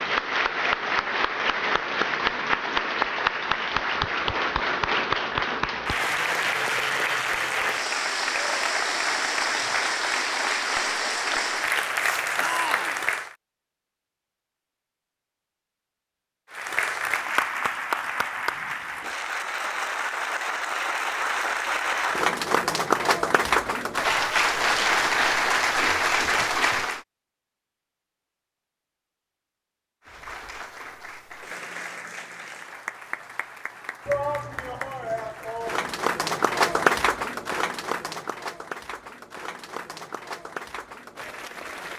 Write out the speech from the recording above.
(no speech)